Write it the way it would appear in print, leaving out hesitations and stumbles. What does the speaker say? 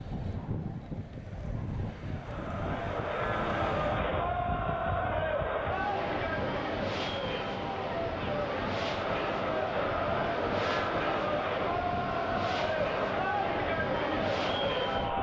(no speech)